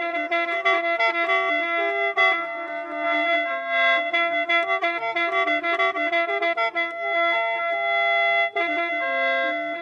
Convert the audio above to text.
(no speech)